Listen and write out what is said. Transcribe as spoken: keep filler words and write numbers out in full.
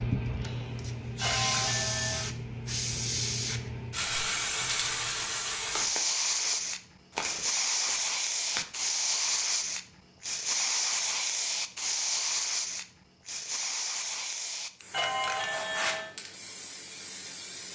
(no speech)